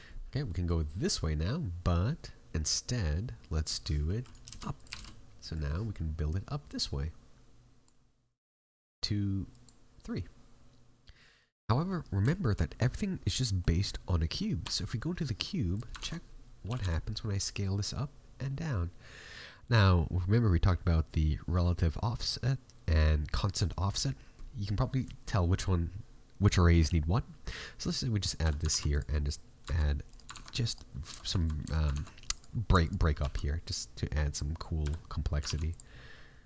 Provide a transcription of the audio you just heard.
Okay, we can go this way now, but instead, let's do it up. So now we can build it up this way. 2, 3. However, remember that everything is just based on a cube. So if we go to the cube, check what happens when I scale this up and down. Now, remember we talked about the relative offset and constant offset. You can probably tell which arrays need what. So let's say we just add this here and just add just some break up here, just to add some cool complexity.